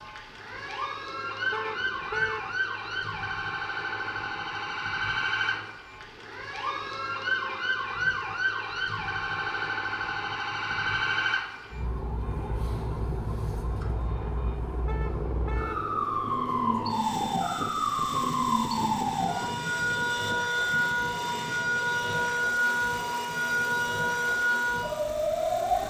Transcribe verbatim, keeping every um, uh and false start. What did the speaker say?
(no speech)